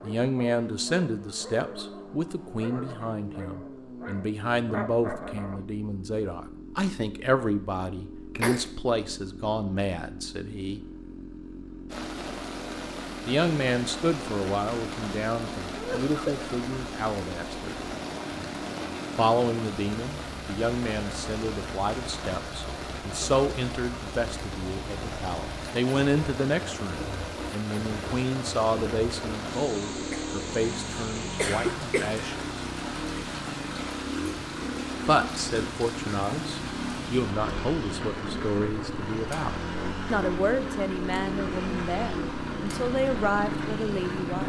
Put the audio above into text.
The young man descended the steps with the queen behind him, and behind them both came the demon Zadok. "I think everybody in this place has gone mad," said he. The young man stood for a while looking down at the beautiful figure of alabaster. Following the demon, the young man ascended a flight of steps and so entered the vestibule of the palace. They went into the next room, and when the queen saw the basin of gold, her face turned white as ashes. "But," said Fortunatus, "you have not told us what the story is to be about." "Not a word to any man or woman there, until they arrived where the lady was.